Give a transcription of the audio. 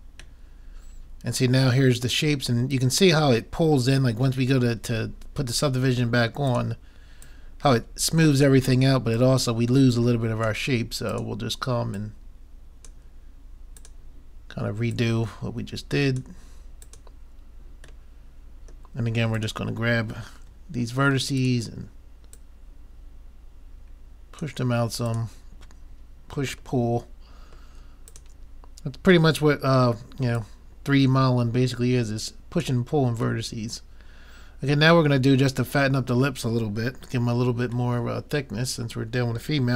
And see, now here's the shapes, and you can see how it pulls in, like once we go to put the subdivision back on, how it smooths everything out, but it also, we lose a little bit of our shape. So we'll just come and kind of redo what we just did. And again, we're just going to grab these vertices and push them out some, push, pull. That's pretty much what 3D modeling basically is push and pull in vertices. Okay, now we're going to do just to fatten up the lips a little bit, give them a little bit more thickness since we're dealing with a female.